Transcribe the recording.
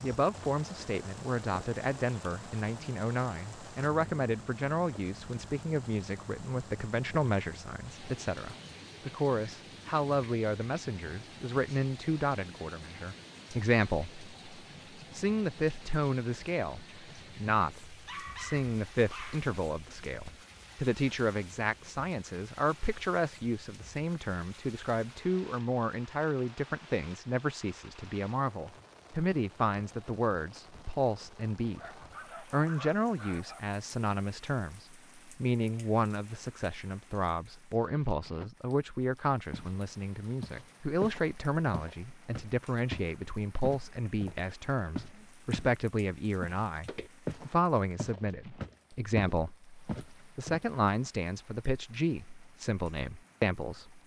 The above forms of statement were adopted at Denver in 1909 and are recommended for general use when speaking of music written with the conventional measure signs, etc. The chorus, "How lovely are the messengers," is written in 2 dotted quarter measure. Example: sing the 5th tone of the scale, not sing the 5th interval of the scale. To the teacher of exact sciences, our picturesque use of the same term to describe 2 or more entirely different things never ceases to be a marvel. Committee finds that the words pulse and beat are in general use as synonymous terms, meaning one of the succession of throbs or impulses of which we are conscious when listening to music. To illustrate terminology and to differentiate between pulse and beat as terms, respectively of ear and eye, the following is submitted. Example: the second line stands for the pitch G. Simple name. Examples: